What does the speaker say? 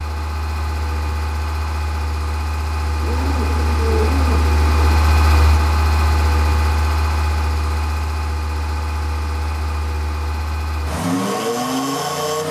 (no speech)